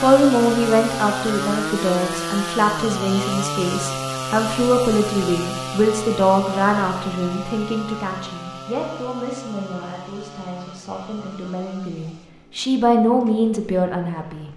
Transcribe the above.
Furthermore, he went up to one of the dogs and flapped his wings in his face and flew up a little way, whilst the dog ran after him, thinking to catch him. Yet though Miss Miller at those times was softened into melancholy, she by no means appeared unhappy.